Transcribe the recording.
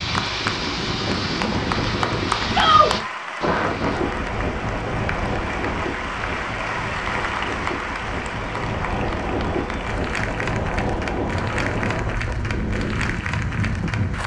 (no speech)